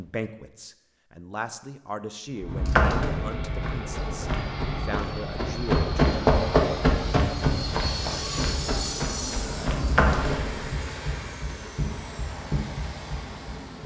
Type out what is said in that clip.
banquets. And lastly, Ardashir went down unto the princess and found her a jewel.